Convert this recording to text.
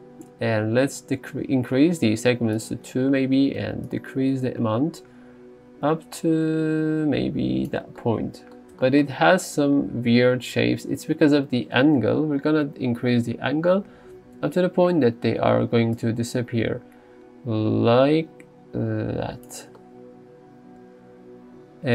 and let's increase the segments to 2 maybe, and decrease the amount up to maybe that point. But it has some weird shapes. It's because of the angle. We're gonna increase the angle up to the point that they are going to disappear like that.